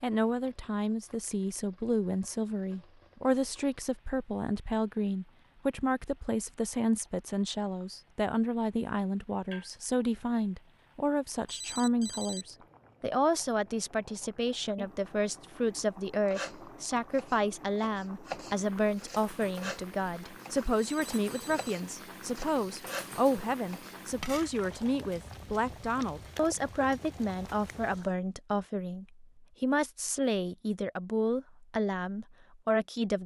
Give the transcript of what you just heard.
At no other time is the sea so blue and silvery, or the streaks of purple and pale green, which mark the place of the sandspits and shallows that underlie the island waters, so defined, or of such charming colors. They also, at this participation of the first fruits of the earth, sacrifice a lamb as a burnt offering to God. Suppose you were to meet with ruffians. Suppose, oh heaven, suppose you were to meet with Black Donald. Suppose a private man offer a burnt offering. He must slay either a bull, a lamb, or a kid of